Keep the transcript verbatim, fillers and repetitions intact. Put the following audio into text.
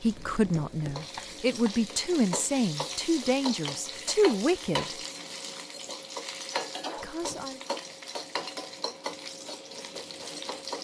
He could not know. It would be too insane, too dangerous, too wicked. Because I...